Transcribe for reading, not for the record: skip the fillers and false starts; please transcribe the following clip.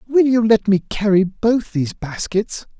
Will you let me carry both these baskets?"